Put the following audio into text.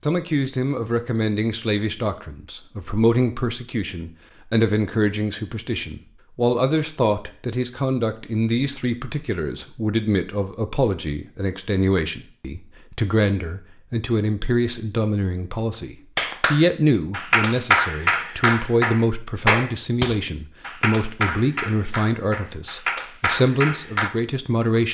Some accused him of recommending slavish doctrines, of promoting persecution, and of encouraging superstition, while others thought that his conduct in these 3 particulars would admit of apology and extenuation to grandeur and to an imperious and domineering policy. He yet knew, when necessary, to employ the most profound dissimulation, the most oblique and refined artifice, the semblance of the greatest moderation,